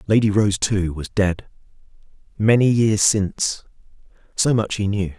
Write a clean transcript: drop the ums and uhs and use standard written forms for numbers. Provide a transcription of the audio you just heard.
Lady Rose too was dead. Many years since. So much he knew.